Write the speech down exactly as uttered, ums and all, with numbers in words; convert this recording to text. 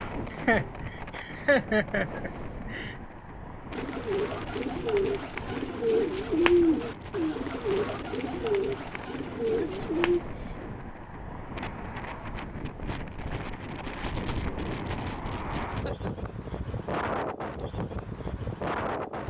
(no speech)